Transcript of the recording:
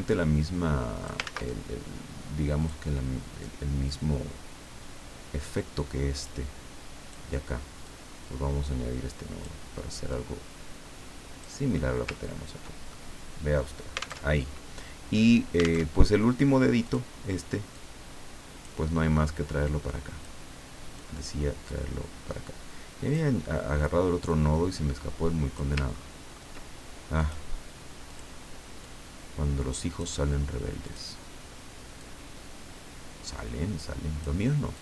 la misma, digamos que el mismo efecto que este de acá. Pues vamos a añadir este nodo para hacer algo similar a lo que tenemos acá. Vea usted, ahí. Y pues el último dedito, pues no hay más que traerlo para acá. Decía traerlo para acá. Ya había agarrado el otro nodo y se me escapó el muy condenado. Cuando los hijos salen rebeldes. Salen. Los míos no.